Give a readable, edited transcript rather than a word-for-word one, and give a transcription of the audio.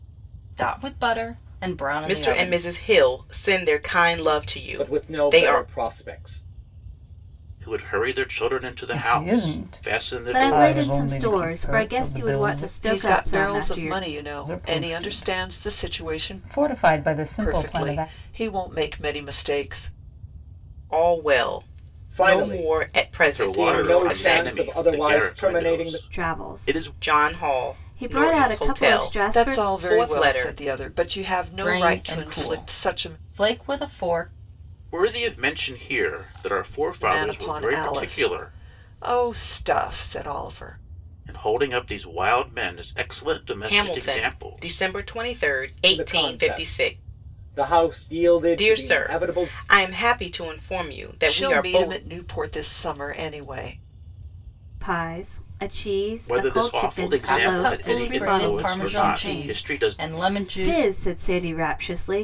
Dot with butter and brown in the oven. Mr. and Mrs. Hill send their kind love to you. But with no better prospects. Who would hurry their children into the house, fasten the door. But I've laid in some stores, for I guessed you would want to stoke up. He's got barrels of money, you know, and he understands the situation fortified by the simple plan. He won't make many mistakes. All well. Finally, no more at present. No chance of otherwise terminating the travels. It is John Hall. He brought out a couple of Strasbourg. That's all very well, said the other, but you have no right to inflict such a... Flake with a fork. Worthy of mention here that our forefathers were very particular. Oh, stuff, said Oliver. And holding up these wild men as excellent domestic examples. December 23rd, 1856. The house yielded to the inevitable... I am happy to inform you that we are both... She'll meet him at Newport this summer anyway. Pies, a cheese, whether a cold chicken, example had any influence or not, history does... And lemon juice. Fizz, said Sadie rapturously.